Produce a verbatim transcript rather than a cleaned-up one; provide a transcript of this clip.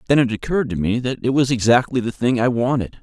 Then it occurred to me that it was exactly the thing I wanted.